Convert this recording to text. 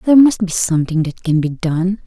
There must be something that can be done.